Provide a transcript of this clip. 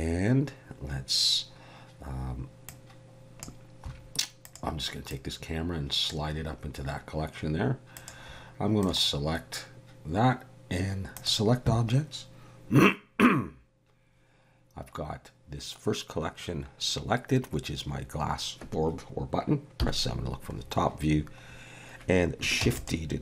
And let's, I'm just going to take this camera and slide it up into that collection there. I'm going to select that and select objects. I've got this first collection selected, which is my glass orb or button. Press 7 to look from the top view, and Shift D to